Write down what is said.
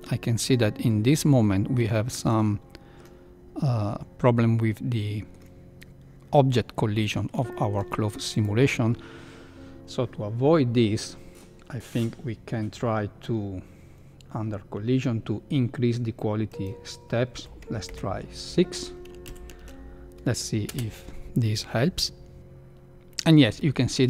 I can see that in this moment we have some problem with the object collision of our cloth simulation. So to avoid this, I think we can try to, under collision, to increase the quality steps. Let's try 6. Let's see if this helps. And yes, you can see